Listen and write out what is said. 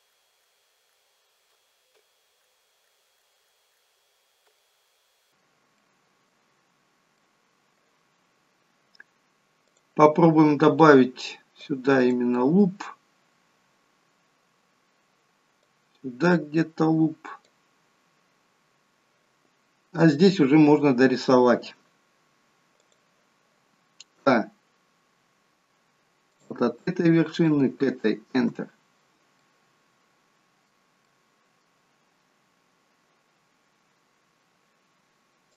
Попробуем добавить сюда именно луп. Сюда где-то луп. А здесь уже можно дорисовать. Да. Вот от этой вершины к этой Enter.